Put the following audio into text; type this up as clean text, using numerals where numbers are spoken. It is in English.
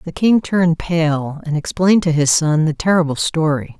The king turned pale and explained to his son the terrible story.